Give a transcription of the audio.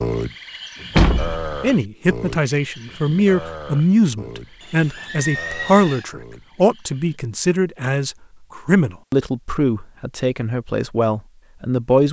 Any hypnotization for mere amusement and as a parlor trick ought to be considered as criminal. Little Prue had taken her place well, and the boys